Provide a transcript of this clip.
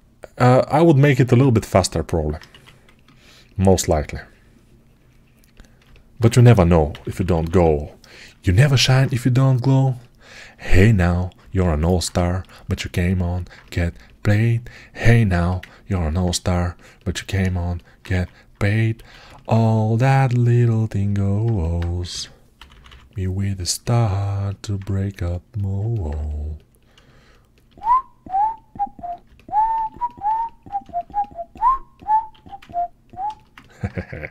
I would make it a little bit faster probably. Most likely. But you never know if you don't go. You never shine if you don't glow. Hey now, you're an all-star, but you came on, get played. Hey now, you're an all-star, but you came on, get paid. All that little thing goes. Me with a start to break up more.